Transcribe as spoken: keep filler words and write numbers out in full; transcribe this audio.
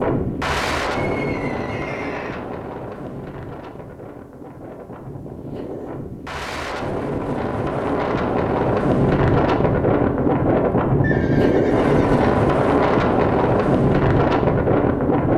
(no speech)